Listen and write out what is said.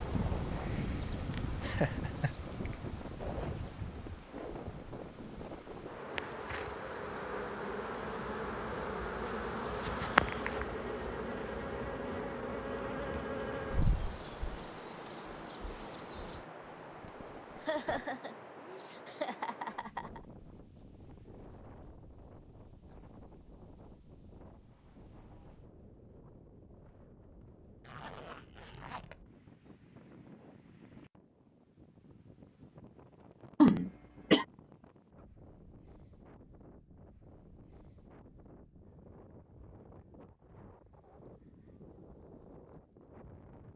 (no speech)